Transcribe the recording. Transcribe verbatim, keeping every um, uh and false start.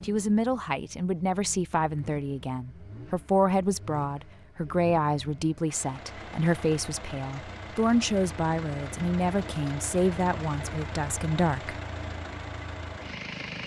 She was a middle height and would never see five and thirty again. Her forehead was broad, her gray eyes were deeply set, and her face was pale. Thorn chose byroads, and he never came save that once when it dusk and dark.